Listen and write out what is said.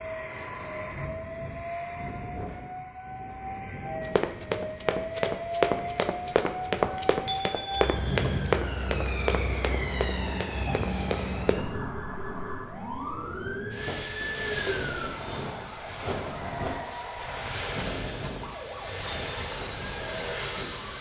(no speech)